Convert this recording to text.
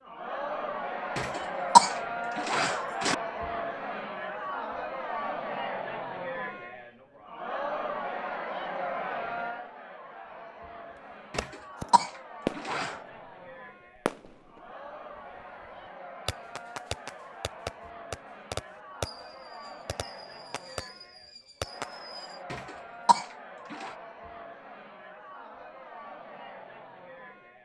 (no speech)